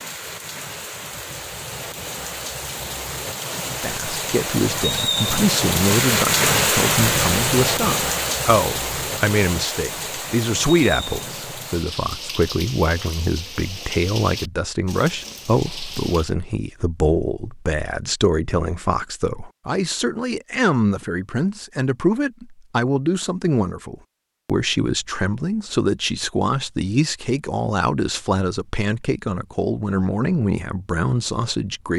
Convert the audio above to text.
Get to his den, and pretty soon the little dustman told him coming to a stop. Oh, I made a mistake. These are sweet apples, said the fox, quickly waggling his big tail like a dusting brush. Oh, but wasn't he the bold, bad storytelling fox, though? I certainly am the fairy prince, and to prove it, I will do something wonderful. Where she was trembling so that she squashed the yeast cake all out as flat as a pancake on a cold winter morning when you have brown sausage gravy